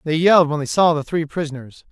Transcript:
they yelled when they saw the 3 prisoners.